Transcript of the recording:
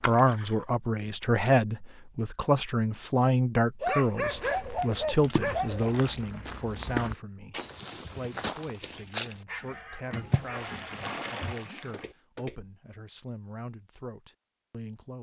Her arms were upraised, her head, with clustering flying dark curls, was tilted as though listening for a sound from me. A slight, boyish figure in short tattered trousers and a grey shirt opened at her slim, rounded throat, close.